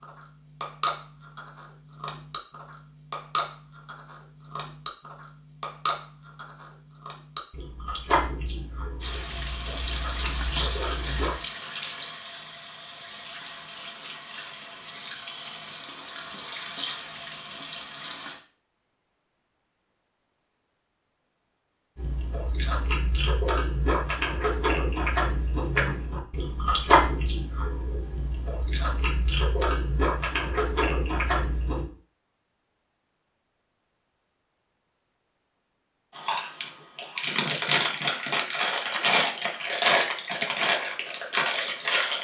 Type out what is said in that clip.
(no speech)